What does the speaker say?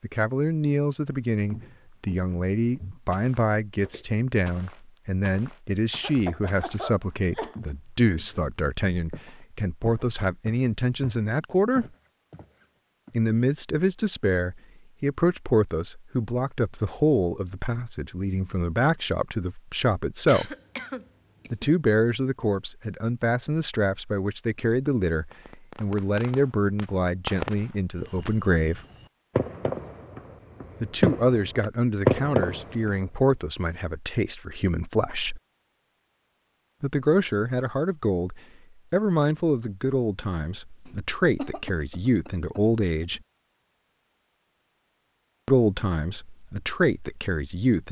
The cavalier kneels at the beginning. The young lady by and by gets tamed down, and then it is she who has to supplicate. The deuce, thought D'Artagnan. Can Porthos have any intentions in that quarter? In the midst of his despair, he approached Porthos, who blocked up the whole of the passage leading from the back shop to the shop itself. The two bearers of the corpse had unfastened the straps by which they carried the litter, and were letting their burden glide gently into the open grave. The two others got under the counters, fearing Porthos might have a taste for human flesh. But the grocer had a heart of gold, ever mindful of the good old times, a trait that carries youth into old age.